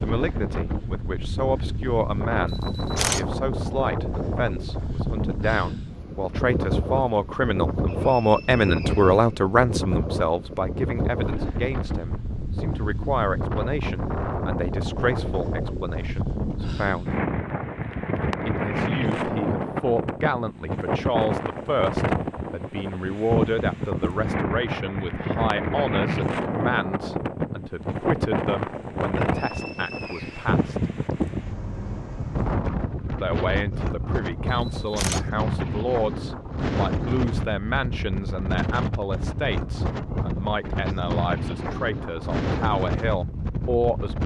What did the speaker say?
The malignity with which so obscure a man, if so slight and fence, was hunted down, while traitors far more criminal and far more eminent were allowed to ransom themselves by giving evidence against him, seemed to require explanation, and a disgraceful explanation was found. In his youth he had fought gallantly for Charles I, had been rewarded after the Restoration with high honours and commands, and had quitted them when the Test Act was passed. Their way into the Privy Council and the House of Lords might lose their mansions and their ample estates, and might end their lives as traitors on Tower Hill, or as